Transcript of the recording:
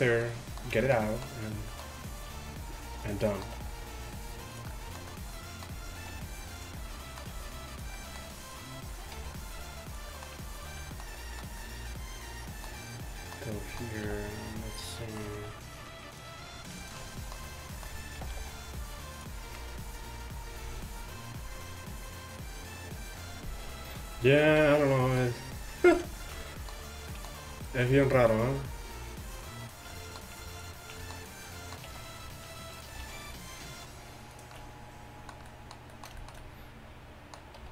there, get it out, and done. Go here, let's see. Yeah, I don't know. Es bien raro, ¿eh?